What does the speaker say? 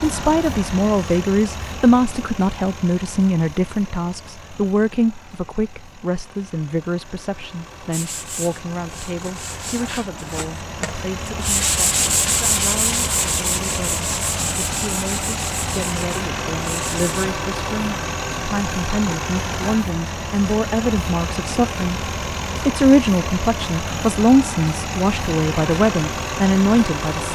In spite of these moral vagaries, the master could not help noticing in her different tasks the working of a quick, restless and vigorous perception. Then, walking around the table, he recovered the bowl and placed it in his pocket, sat down and with two noses, getting ready with Glenda's livery for spring, time contending with wanderings and bore evident marks of suffering. Its original complexion was long since washed away by the weather and anointed by the